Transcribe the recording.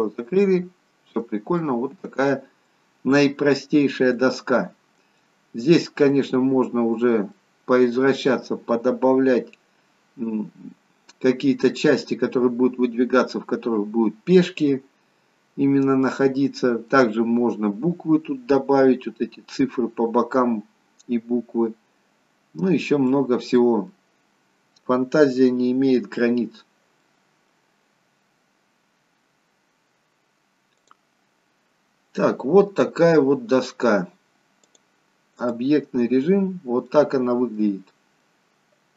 закрыли, все прикольно. Вот такая наипростейшая доска. Здесь, конечно, можно уже поизвращаться, подобавлять какие-то части, которые будут выдвигаться, в которых будут пешки именно находиться. Также можно буквы тут добавить, вот эти цифры по бокам и буквы. Ну, еще много всего. Фантазия не имеет границ. Так, вот такая вот доска. Объектный режим. Вот так она выглядит.